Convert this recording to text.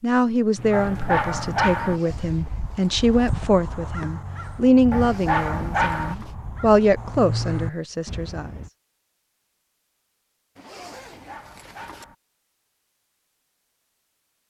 Now he was there on purpose to take her with him, and she went forth with him, leaning lovingly on his arm, while yet close under her sister's eyes.